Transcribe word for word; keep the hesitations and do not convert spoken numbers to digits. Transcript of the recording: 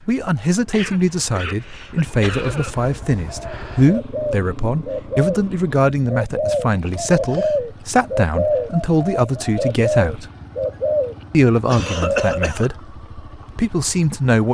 We unhesitatingly decided in favour of the five thinnest, who, thereupon, evidently regarding the matter as finally settled, sat down and told the other two to get out. Deal of argument, that method. People seem to know what